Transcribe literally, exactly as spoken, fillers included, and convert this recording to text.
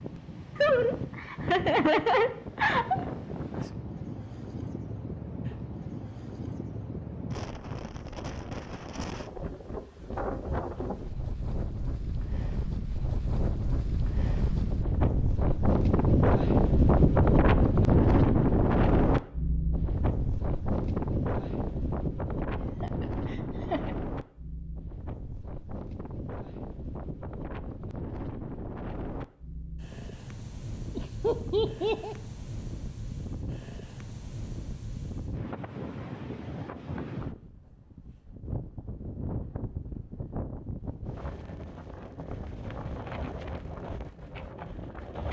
(no speech)